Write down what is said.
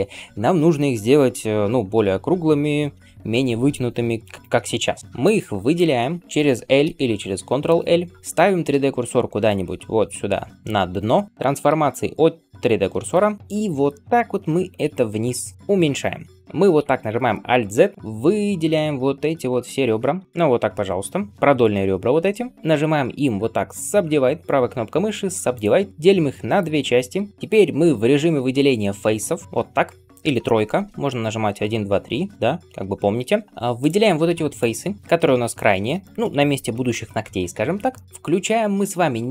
нам нужно их сделать, более круглыми, менее вытянутыми, как сейчас. Мы их выделяем через L или через Ctrl-L, ставим 3D-курсор куда-нибудь вот сюда, на дно, трансформации от 3D-курсора, и вот так вот мы это вниз уменьшаем. Мы вот так нажимаем Alt-Z, выделяем вот эти вот все ребра, вот так, пожалуйста, продольные ребра вот эти, нажимаем им вот так Subdivide, правая кнопка мыши, Subdivide, делим их на две части. Теперь мы в режиме выделения фейсов, вот так, или тройка, можно нажимать 1, 2, 3, да, как бы помните. Выделяем вот эти вот фейсы, которые у нас крайние, на месте будущих ногтей, скажем так. Включаем мы с вами